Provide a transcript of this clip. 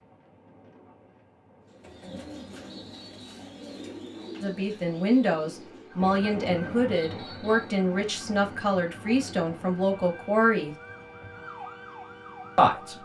Elizabethan windows, mullioned and hooded, worked in rich snuff-colored freestone from local quarries.